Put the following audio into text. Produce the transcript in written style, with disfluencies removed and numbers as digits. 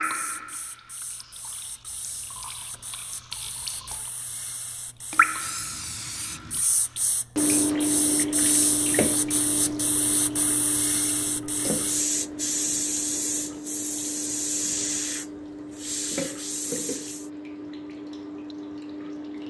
(no speech)